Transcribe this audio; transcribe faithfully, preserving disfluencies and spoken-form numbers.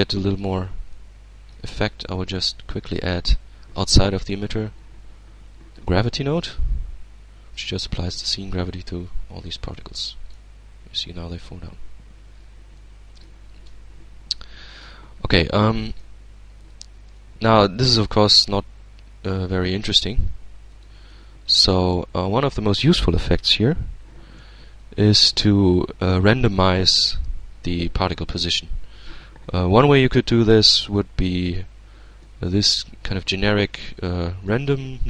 get a little more effect, I will just quickly add outside of the emitter the gravity node, which just applies the scene gravity to all these particles. You see now they fall down. Okay, um, now this is of course not uh, very interesting. So uh, one of the most useful effects here is to uh, randomize the particle position. Uh, one way you could do this would be uh, this kind of generic uh, random